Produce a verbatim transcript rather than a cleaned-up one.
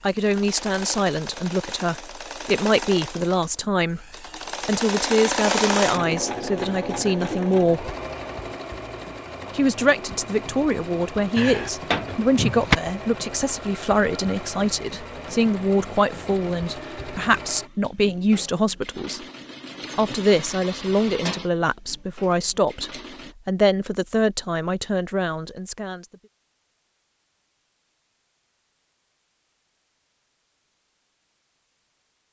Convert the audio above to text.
I could only stand silent and look at her, it might be for the last time, until the tears gathered in my eyes so that I could see nothing more. She was directed to the Victoria ward where he is, and when she got there, looked excessively flurried and excited, seeing the ward quite full and perhaps not being used to hospitals. After this, I let a longer interval elapse before I stopped, and then for the third time I turned round and scanned the